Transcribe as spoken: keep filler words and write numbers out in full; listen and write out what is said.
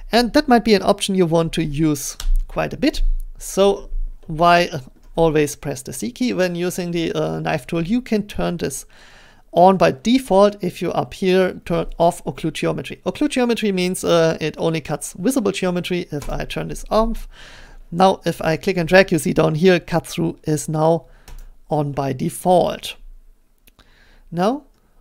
And that might be an option you want to use quite a bit. So why always press the C key when using the uh, knife tool? You can turn this on by default if you up here turn off occlude geometry. Occlude geometry means uh, it only cuts visible geometry. If I turn this off, now if I click and drag, you see down here cut through is now on by default. Now